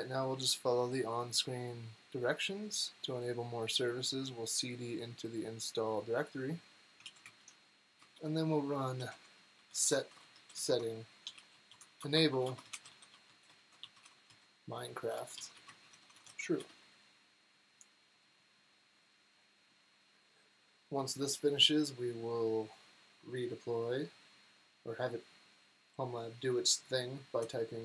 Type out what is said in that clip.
Now we'll just follow the on-screen directions. To enable more services, we'll cd into the install directory, and then we'll run setting enable Minecraft true. Once this finishes, we will redeploy or have it Homelab do its thing by typing